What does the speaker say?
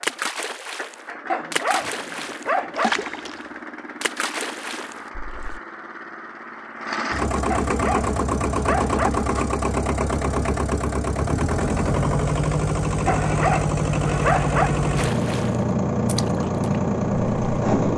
(no speech)